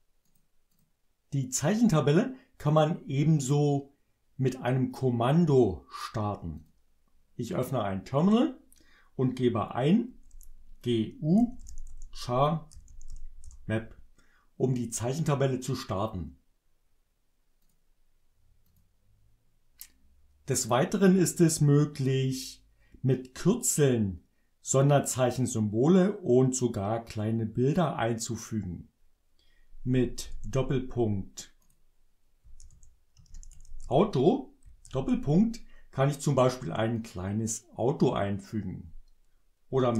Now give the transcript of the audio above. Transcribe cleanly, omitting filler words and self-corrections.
Die Zeichentabelle kann man ebenso mit einem Kommando starten. Ich öffne ein Terminal und gebe ein GU char map, um die Zeichentabelle zu starten. Des Weiteren ist es möglich, mit Kürzeln Sonderzeichen, Symbole und sogar kleine Bilder einzufügen. Mit Doppelpunkt Auto, Doppelpunkt, kann ich zum Beispiel ein kleines Auto einfügen. Oder